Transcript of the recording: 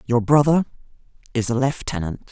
Your brother is a lieutenant.